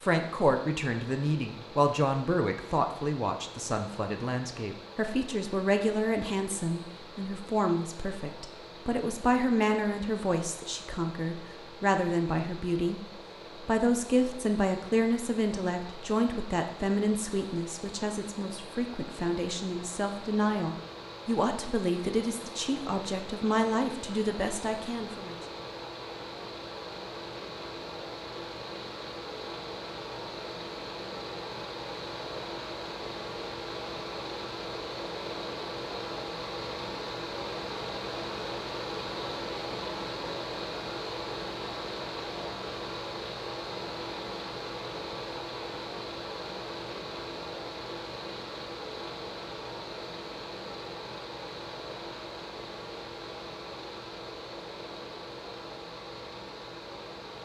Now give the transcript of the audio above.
Frank Court returned to the kneading, while John Berwick thoughtfully watched the sun-flooded landscape. Her features were regular and handsome, and her form was perfect, but it was by her manner and her voice that she conquered, rather than by her beauty. By those gifts and by a clearness of intellect, joined with that feminine sweetness which has its most frequent foundation in self-denial. You ought to believe that it is the chief object of my life to do the best I can for it.